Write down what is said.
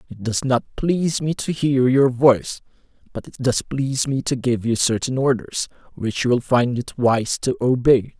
It does not please me to hear your voice, but it does please me to give you certain orders, which you will find it wise to obey.